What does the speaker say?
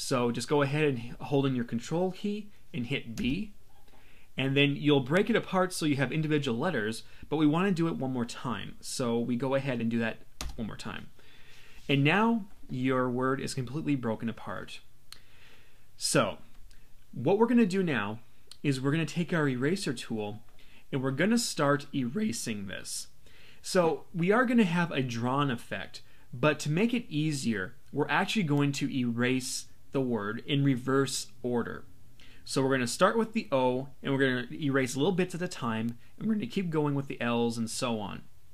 So just go ahead and hold in your control key and hit B, and then you'll break it apart so you have individual letters, but we want to do it one more time. So we go ahead and do that one more time. And now your word is completely broken apart. So what we're going to do now is we're going to take our eraser tool and we're going to start erasing this. So we are going to have a drawn effect, but to make it easier, we're actually going to erase the word in reverse order. So we're going to start with the O, and we're going to erase little bits at a time, and we're going to keep going with the L's and so on.